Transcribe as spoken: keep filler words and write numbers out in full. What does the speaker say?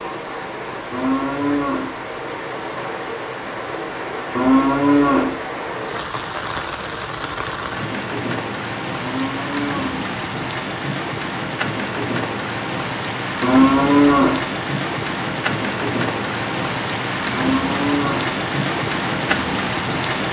(no speech)